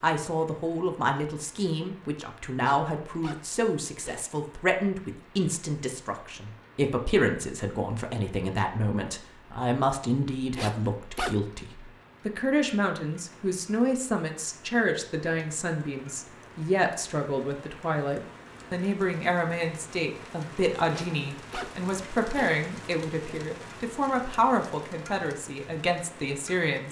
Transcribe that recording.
I saw the whole of my little scheme, which up to now had proved so successful, threatened with instant destruction. If appearances had gone for anything in that moment, I must indeed have looked guilty. The Kurdish mountains, whose snowy summits cherished the dying sunbeams, yet struggled with the twilight. The neighboring Aramaean state of Bit Ajini, and was preparing, it would appear, to form a powerful confederacy against the Assyrians.